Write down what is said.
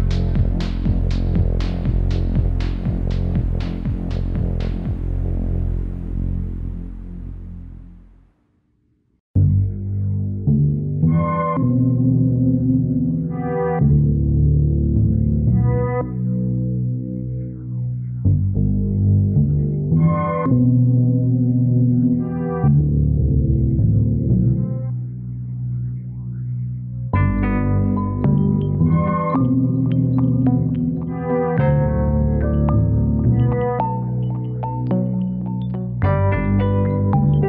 (no speech)